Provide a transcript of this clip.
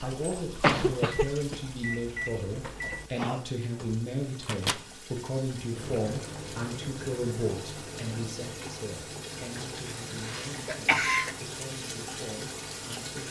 I wanted to apparently be made brother, and after having married her, according to form, I took her on board and resented her, and after having married her, according to form, I took